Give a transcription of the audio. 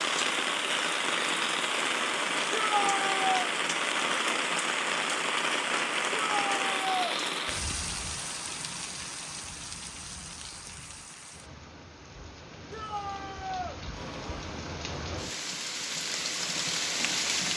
(no speech)